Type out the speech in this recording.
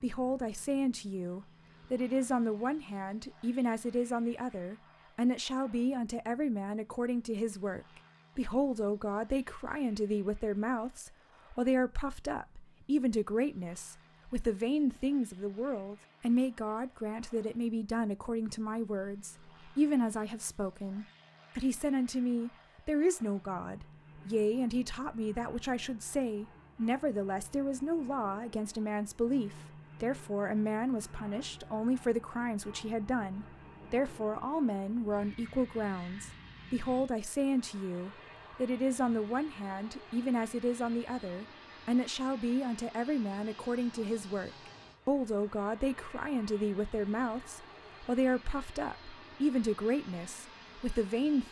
Behold, I say unto you, that it is on the one hand, even as it is on the other, and it shall be unto every man according to his work. Behold, O God, they cry unto thee with their mouths, while they are puffed up, even to greatness, with the vain things of the world. And may God grant that it may be done according to my words, even as I have spoken. But he said unto me, There is no God. Yea, and he taught me that which I should say. Nevertheless, there was no law against a man's belief. Therefore a man was punished only for the crimes which he had done. Therefore all men were on equal grounds. Behold, I say unto you, that it is on the one hand, even as it is on the other, and it shall be unto every man according to his work. Behold, O God, they cry unto thee with their mouths, while they are puffed up, even to greatness, with the vain